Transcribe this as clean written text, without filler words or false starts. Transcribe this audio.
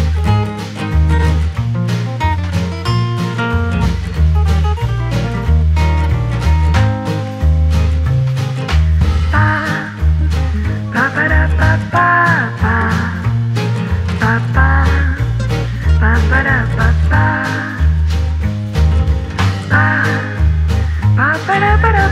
(no speech)